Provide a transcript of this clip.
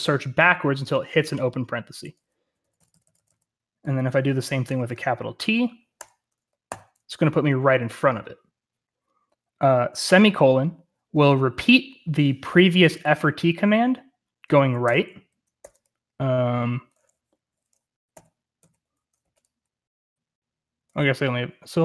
search backwards until it hits an open parenthesis. And then if I do the same thing with a capital T, it's going to put me right in front of it. Semicolon will repeat the previous F or T command going right. I guess I only have, so